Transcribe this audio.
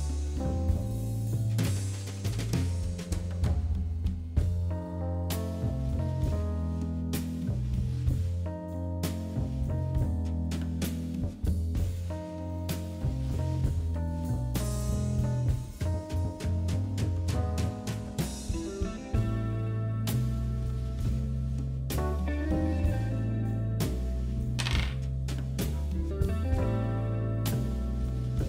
(no speech)